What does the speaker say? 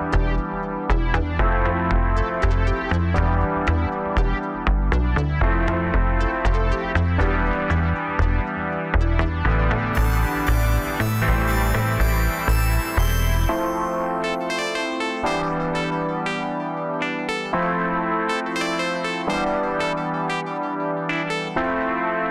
(no speech)